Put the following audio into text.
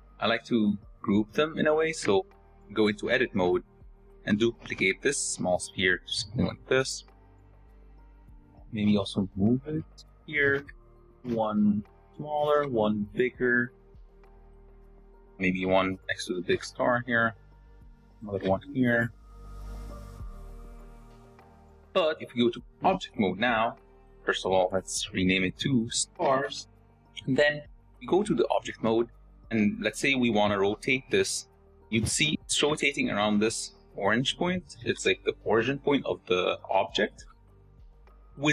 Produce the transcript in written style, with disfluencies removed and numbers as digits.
I like to group them in a way, so go into edit mode and duplicate this small sphere to something like this. Maybe also move it here. One smaller, one bigger. Maybe one next to the big star here. Another one here. But if we go to object mode now, first of all, let's rename it to stars. And then we go to the object mode, and let's say we want to rotate this. You'd see it's rotating around this orange point. It's like the origin point of the object.